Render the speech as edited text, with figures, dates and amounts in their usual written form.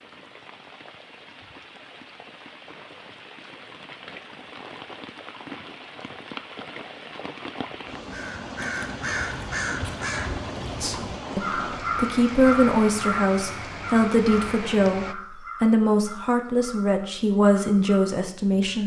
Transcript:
The keeper of an oyster house held the deed for Joe, and the most heartless wretch he was in Joe's estimation.